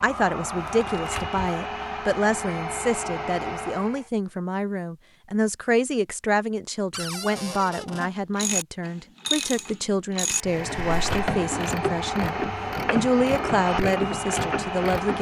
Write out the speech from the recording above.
I thought it was ridiculous to buy it, but Leslie insisted that it was the only thing for my room, and those crazy, extravagant children went and bought it when I had my head turned. We took the children upstairs to wash their faces and freshen up, and Julia Cloud led her sister to the lovely